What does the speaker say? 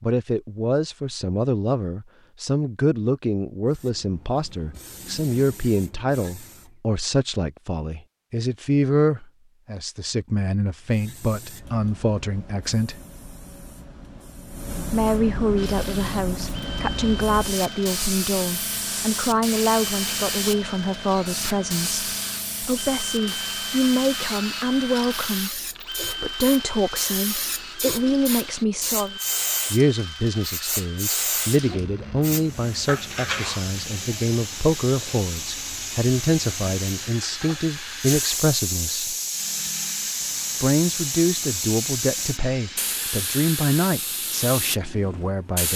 But if it was for some other lover, some good-looking, worthless impostor, some European title, or such-like folly. "Is it fever?" asked the sick man in a faint but unfaltering accent. Mary hurried out of the house, catching gladly at the open door, and crying aloud when she got away from her father's presence. "Oh, Bessie, you may come and welcome, but don't talk so. It really makes me sorry." Years of business experience, mitigated only by such exercise as the game of poker affords, had intensified an instinctive inexpressiveness. Brains reduced a doable debt to pay, but dream by night, sell Sheffield ware by day.